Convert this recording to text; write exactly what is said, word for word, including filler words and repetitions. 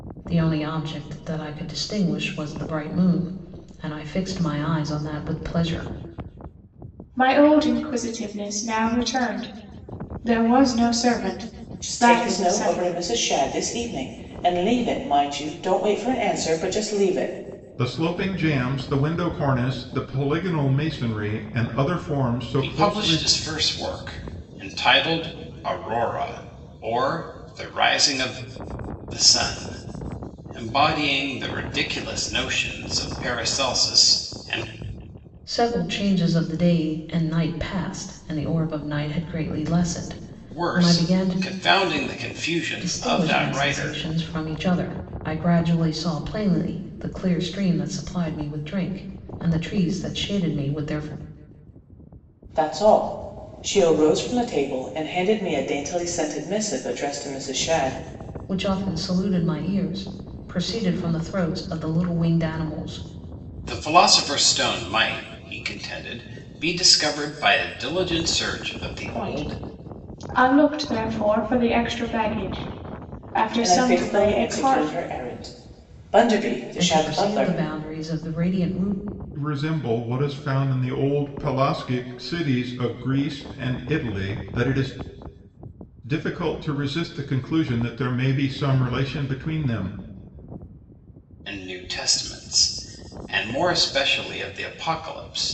The only object that I could distinguish was the bright moon, and I fixed my eyes on that with pleasure. My old inquisitiveness now returned. There was no servant. Just take this note over to Missus Shadd this evening, and leave it, mind you. Don't wait for an answer, but just leave it. The sloping jambs, the window cornice, the polygonal masonry, and other forms so closely... He published his first work, entitled Aurora, or The Rising of the Sun, embodying the ridiculous notions of Paracelsus and... Several changes of the day and night passed, and the orb of night had greatly lessened. Worse, when I began to confounding the confusion of that writer from each other, I gradually saw plainly the clear stream that supplied me with drink, and the trees that shaded me with their... That's all. She arose from the table and handed me a daintily scented missive addressed to Missus Shadd, which often saluted my ears, proceeded from the throats of the little winged animals. The Philosopher's Stone might, he contended, be discovered by a diligent search of the old... I looked, therefore, for the extra baggage. After and some delay, it executed her errand. Bunderby, the Shadd butler, the boundaries of the radiant root resemble what is found in the old Pelasgic cities of Greece and Italy, that it is difficult to resist the conclusion that there may be some relation between them. And New Testaments, and more especially of the Apocalypse.